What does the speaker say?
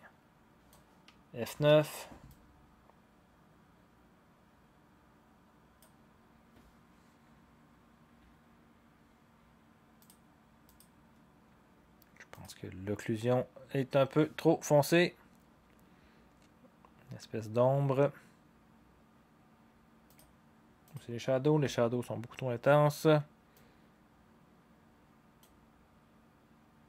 F9. Je pense que l'occlusion est un peu trop foncée. Une espèce d'ombre. C'est les shadows sont beaucoup trop intenses.